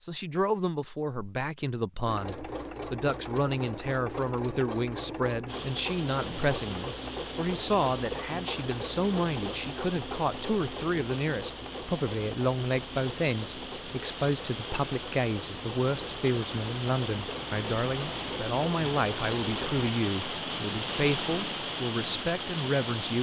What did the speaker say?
So she drove them before her back into the pond, the ducks running in terror from her with their wings spread, and she not pressing them, for he saw that had she been so minded she could have caught 2 or 3 of the nearest, probably at long leg both ends, exposed to the public gaze as the worst fieldsman in London. My darling, that all my life I will be true to you, will be faithful, will respect and reverence you